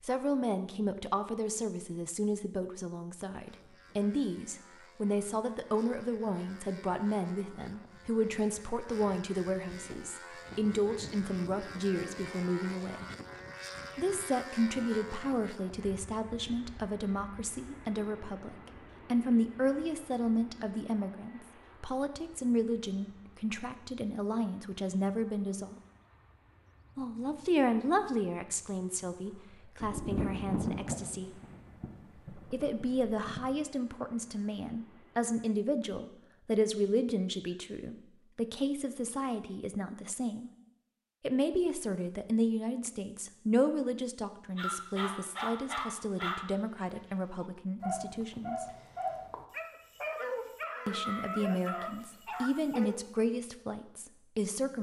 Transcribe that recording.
Several men came up to offer their services as soon as the boat was alongside, and these, when they saw that the owner of the wines had brought men with them who would transport the wine to the warehouses, indulged in some rough jeers before moving away. This set contributed powerfully to the establishment of a democracy and a republic, and from the earliest settlement of the emigrants, politics and religion contracted an alliance which has never been dissolved. "Oh, lovelier and lovelier!" exclaimed Sylvie, clasping her hands in ecstasy. "If it be of the highest importance to man, as an individual, that his religion should be true, the case of society is not the same. It may be asserted that in the United States, no religious doctrine displays the slightest hostility to democratic and republican institutions. The nation of the Americans, even in its greatest flights, is circumcised